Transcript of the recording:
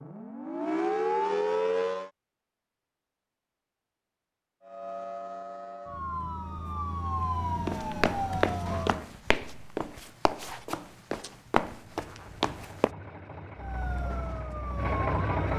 (no speech)